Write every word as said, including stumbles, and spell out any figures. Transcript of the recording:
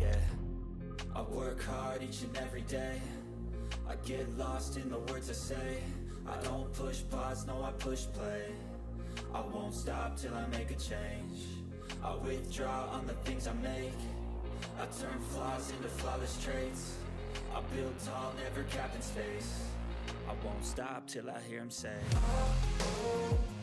yeah. I work hard each and every day, I get lost in the words I say. I don't push pause, no I push play. I won't stop till I make a change. I withdraw on the things I make. I turn flaws into flawless traits. I build tall, never capped in space. I won't stop till I hear him say, oh, oh.